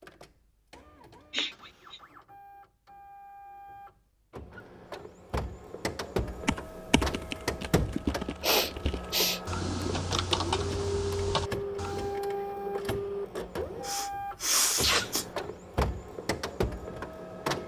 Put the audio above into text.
(no speech)